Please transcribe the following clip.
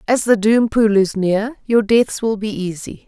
As the doom pool is near, your deaths will be easy.